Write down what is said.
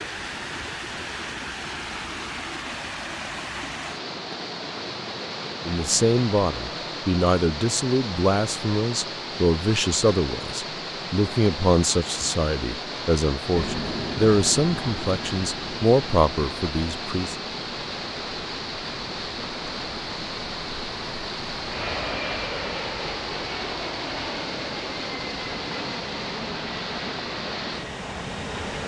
In the same body, be neither dissolute blasphemers nor vicious otherwise, looking upon such society as unfortunate. There are some complexions more proper for these priests.